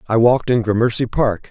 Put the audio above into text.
I walked in Gramercy Park,